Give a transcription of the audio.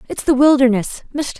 It's the wilderness, Mr.